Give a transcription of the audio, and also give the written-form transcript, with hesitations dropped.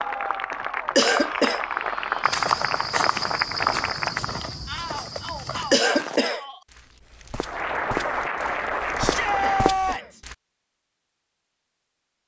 Ow! Oh! Oh! Oh! Shit!